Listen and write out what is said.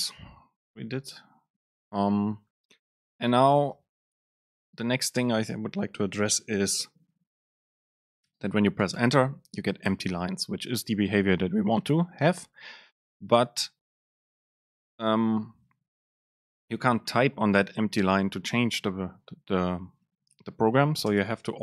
we did. And now the next thing I would like to address is that when you press enter, you get empty lines, which is the behavior that we want to have. But you can't type on that empty line to change the program, so you have to